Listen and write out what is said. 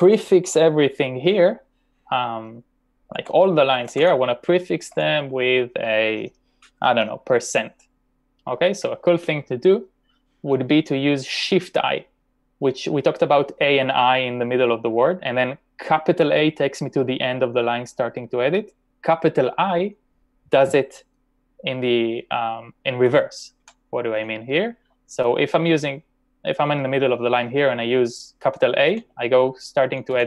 prefix everything here, like all the lines here, I want to prefix them with a, I don't know, %. Okay, so a cool thing to do would be to use Shift-I, which we talked about A and I in the middle of the word, and then capital A takes me to the end of the line starting to edit. Capital I does it in the in reverse. What do I mean here? So if I'm in the middle of the line here and I use capital A, I go starting to edit